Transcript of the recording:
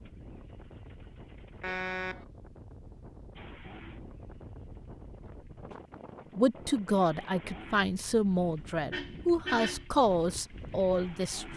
Would to God I could find Sir Mordred, who has caused all this